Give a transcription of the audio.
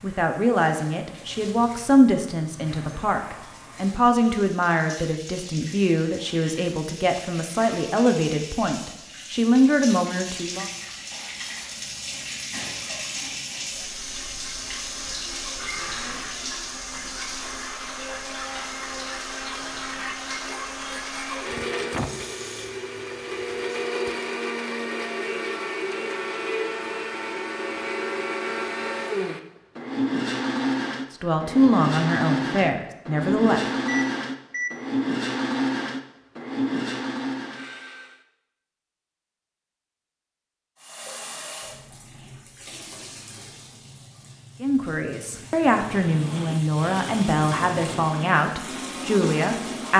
Without realizing it, she had walked some distance into the park, and pausing to admire a bit of distant view that she was able to get from a slightly elevated point, she lingered a moment or two longer. Dwell too long on her own affairs, nevertheless. Inquiries. Every afternoon when Nora and Belle had their falling out, Julia,